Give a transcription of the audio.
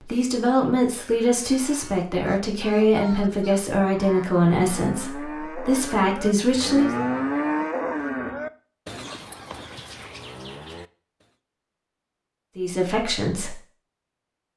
These developments lead us to suspect that Urticaria and Pemphigus are identical in essence. This fact is richly... these affections.